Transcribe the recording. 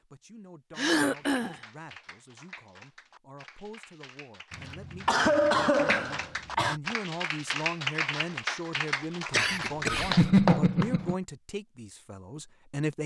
but you know darn well those radicals, as you call them, are opposed to the war. And let me tell you, and you and all these long-haired men and short-haired women can keep all you want, but we're going to take these fellows, and if they